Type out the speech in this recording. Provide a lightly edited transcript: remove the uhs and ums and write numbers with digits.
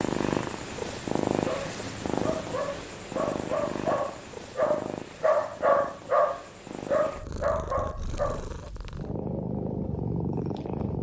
(no speech)